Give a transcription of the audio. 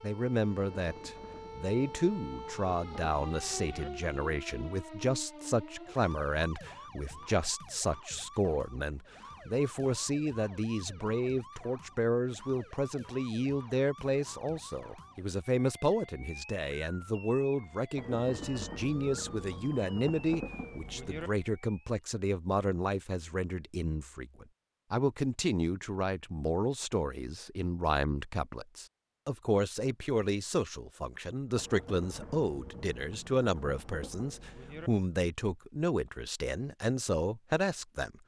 They remember that they too trod down a sated generation with just such clamor and with just such scorn, and they foresee that these brave torchbearers will presently yield their place also. He was a famous poet in his day, and the world recognized his genius with a unanimity which the greater complexity of modern life has rendered infrequent. I will continue to write moral stories in rhymed couplets. Of course, a purely social function, the Stricklands owed dinners to a number of persons whom they took no interest in, and so had asked them.